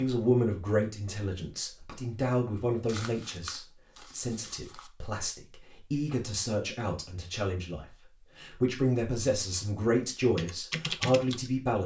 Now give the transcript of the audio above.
She was a woman of great intelligence, but endowed with one of those natures, sensitive, plastic, eager to search out and to challenge life, which bring their possessors some great joys, hardly to be balanced